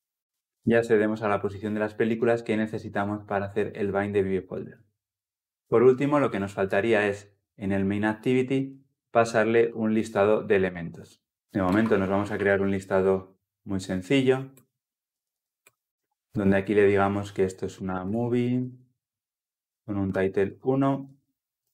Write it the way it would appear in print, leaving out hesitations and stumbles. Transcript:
Y accedemos a la posición de las películas que necesitamos para hacer el bind de viewfolder. Por último, lo que nos faltaría es, en el main activity, pasarle un listado de elementos. De momento nos vamos a crear un listado muy sencillo, donde aquí le digamos que esto es una movie con un title 1